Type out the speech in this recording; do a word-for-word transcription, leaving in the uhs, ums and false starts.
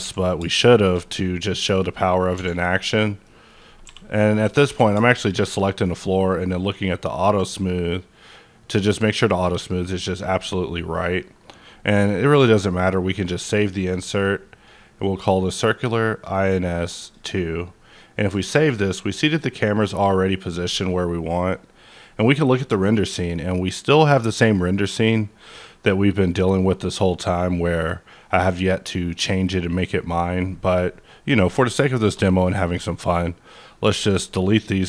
but we should have to just show the power of it in action. And at this point, I'm actually just selecting the floor and then looking at the auto smooth to just make sure the auto smooth is just absolutely right. And it really doesn't matter. We can just save the insert. And we'll call this circular I N S two. And if we save this, we see that the camera's already positioned where we want. And we can look at the render scene, and we still have the same render scene that we've been dealing with this whole time, where I have yet to change it and make it mine. But, you know, for the sake of this demo and having some fun, let's just delete these